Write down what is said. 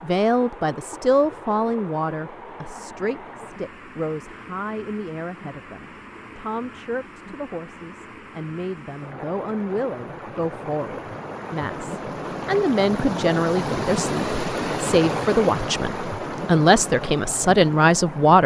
Veiled by the still falling water, a straight stick rose high in the air ahead of them. Tom chirped to the horses and made them, though unwilling, go forward. Mass, and the men could generally get their sleep, save for the watchman, unless there came a sudden rise of water